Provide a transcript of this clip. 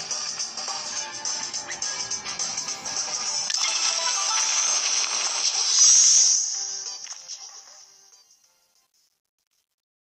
(no speech)